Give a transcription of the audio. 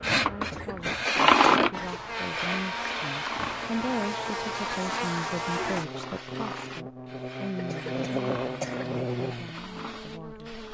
And there she took a place in the wooden coach that cost her.